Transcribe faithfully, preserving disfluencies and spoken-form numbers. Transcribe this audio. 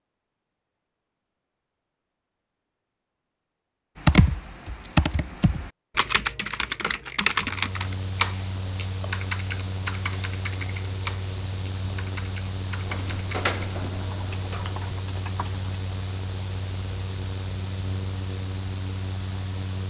(no speech)